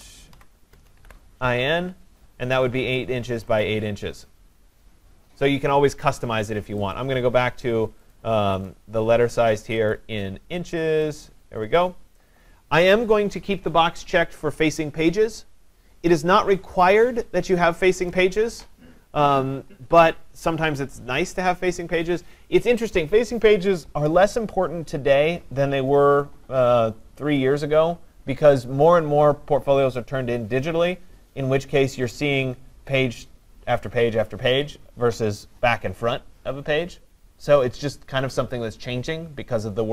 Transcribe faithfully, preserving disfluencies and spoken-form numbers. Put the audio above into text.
I N, and that would be eight inches by eight inches. So you can always customize it if you want. I'm going to go back to um, the letter size here in inches. There we go. I am going to keep the box checked for facing pages. It is not required that you have facing pages, um, but sometimes it's nice to have facing pages. It's interesting. Facing pages are less important today than they were uh, three years ago because more and more portfolios are turned in digitally, in which case you're seeing page after page after page versus back and front of a page. So it's just kind of something that's changing because of the